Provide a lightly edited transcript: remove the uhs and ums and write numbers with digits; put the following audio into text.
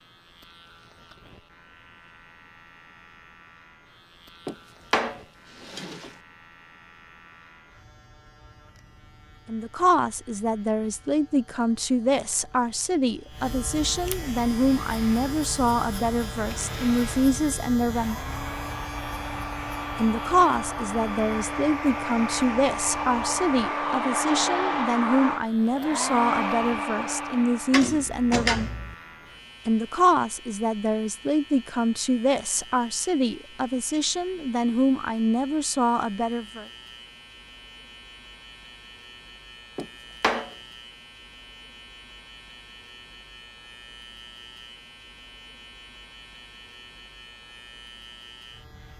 And the cause is that there is lately come to this, our city, a physician than whom I never saw a better versed in diseases and their remedy. And the cause is that there is lately come to this, our city, a physician than whom I never saw a better versed in diseases and their remedy. And the cause is that there is lately come to this, our city, a physician than whom I never saw a better versed.